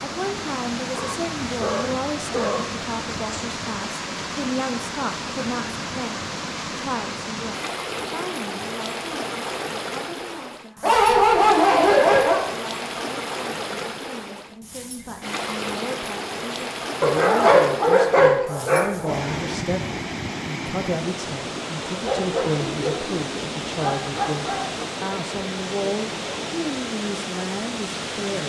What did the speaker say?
At one time, there was a certain boy who always stood at the top of Walter's class, whom young Scott could not supplant, try as he would. Finally, certain buttons on the lower part of the step and cut out its head and took it to the queen as a proof that the child was dead. House on the wall, this land is fair.